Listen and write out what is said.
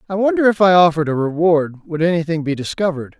I wonder if I offered a reward, would anything be discovered?